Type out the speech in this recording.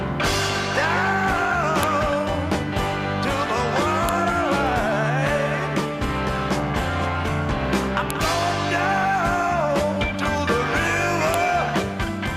(no speech)